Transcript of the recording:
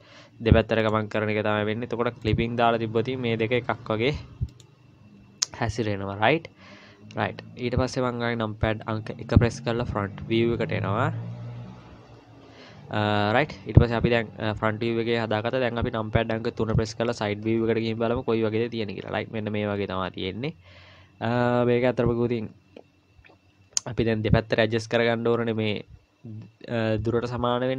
දෙපැත්තට ගමන් කරන එක තමයි වෙන්නේ. එතකොට ක්ලිපින් දාලා තිබ්බොත් මේ දෙක එකක් වගේ හැසිරෙනවා. right ඊට පස්සේ මම ආයි නම්පැඩ් අංක 1 ප්‍රෙස් කරලා front view එකට එනවා. right ඊට පස්සේ අපි දැන් front view එකේ හදාගත්තා. දැන් අපි නම්පැඩ් අංක 3 ප්‍රෙස් කරලා side view එකට ගිහින් බලමු කොයි වගේද තියෙන්නේ කියලා. right මෙන්න මේ වගේ තමයි තියෙන්නේ. මේක අතරම ගොඩින් අපි දැන් දෙපැත්තට ඇඩ්ජස්ට් කරගන්න ඕනේ මේ දුරට සමාන වෙන්න.